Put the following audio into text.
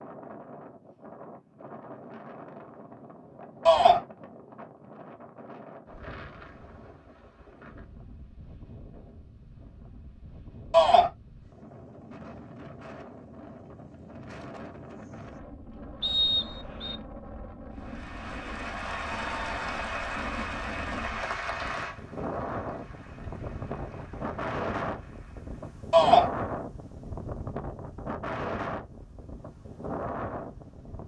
(no speech)